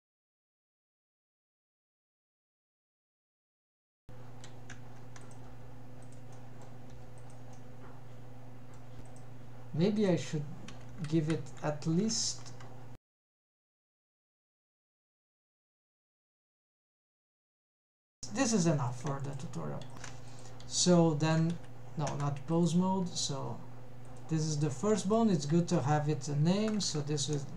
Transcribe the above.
Maybe I should give it at least this is enough for the tutorial. So then, no, not pose mode, so this is the first bone. It's good to have it a name, so this is